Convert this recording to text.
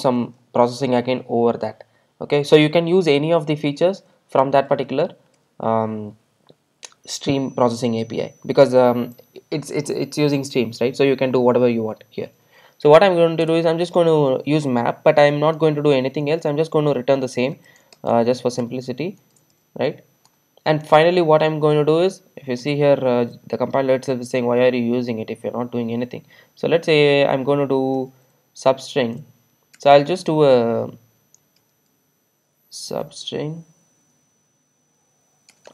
some processing again over that. Okay, so you can use any of the features from that particular stream processing API, because it's using streams, right? So you can do whatever you want here. So what I'm going to do is I'm just going to use map, but I'm not going to do anything else. I'm just going to return the same just for simplicity, right? And finally what I'm going to do is, if you see here, the compiler itself is saying why are you using it if you're not doing anything. So let's say I'm going to do substring. So I'll just do a substring